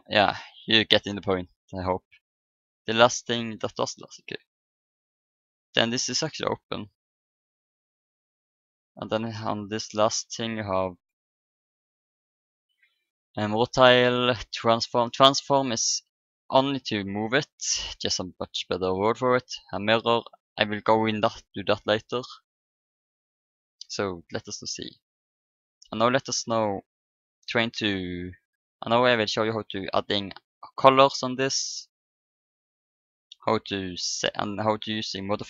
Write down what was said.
yeah, you're getting the point, I hope. The last thing that was last, okay. Then this is actually open. And then on this last thing you have Motile Transform. Transform is only to move it, just a much better word for it. A mirror, I will go in that, do that later. So let us see. And now let us now trying to, and now I will show you how to adding colors on this, how to set and how to use